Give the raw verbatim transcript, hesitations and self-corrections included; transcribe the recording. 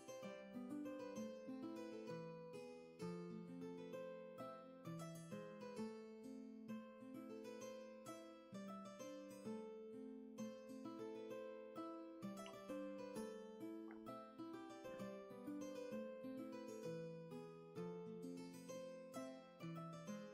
(no speech)